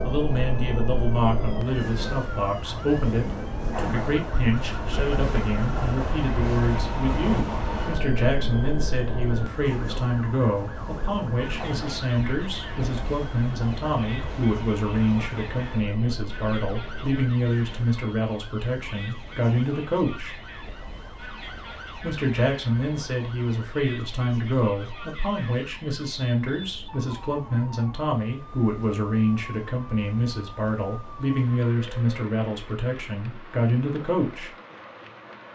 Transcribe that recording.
The little man gave a double knock on the lid of his snuff box, opened it, took a great pinch, shut it up again, and repeated the words, "with you." Mr. Jackson then said he was afraid it was time to go, upon which Mrs. Sanders, Mrs. Plumpkins, and Tommy, who it was arranged should accompany Mrs. Bartle, leaving the others to Mr. Rattle's protection, got into the coach. Mr. Jackson then said he was afraid it was time to go, upon which Mrs. Sanders, Mrs. Plumpkins, and Tommy, who it was arranged should accompany Mrs. Bartle, leaving the others to Mr. Rattle's protection, got into the coach.